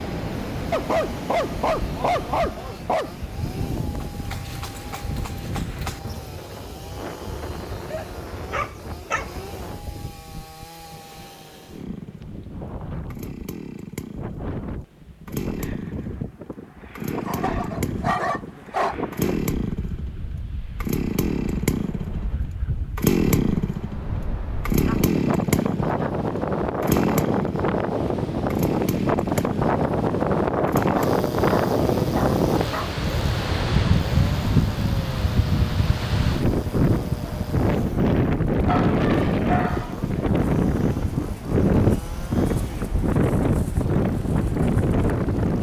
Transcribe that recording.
(no speech)